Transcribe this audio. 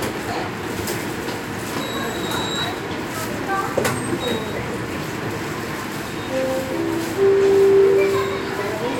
(no speech)